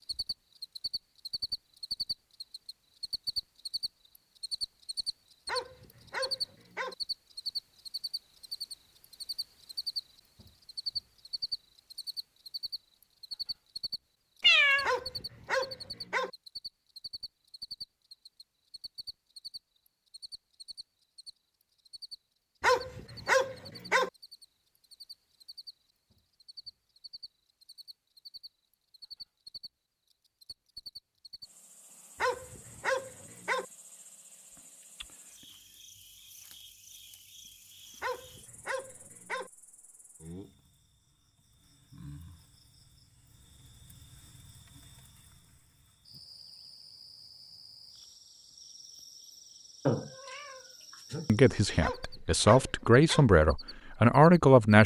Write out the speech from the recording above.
Get his hand, a soft gray sombrero, an article of national